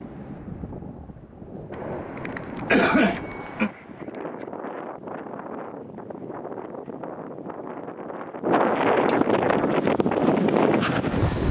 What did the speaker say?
(no speech)